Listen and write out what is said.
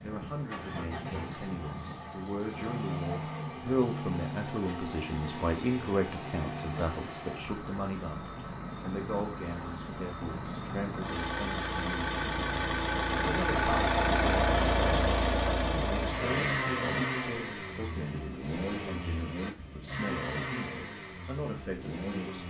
There are hundreds of men against Ennius, who were, during the war, hurled from their affluent positions by incorrect accounts of battles that shook the money belt, and the gold gamblers with their hooves trampled their famous community. And are not affected by any